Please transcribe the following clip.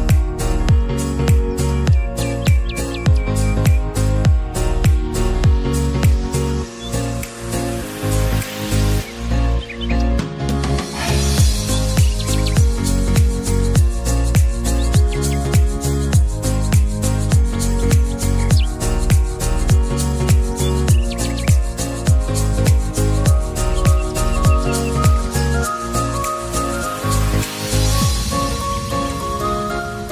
(no speech)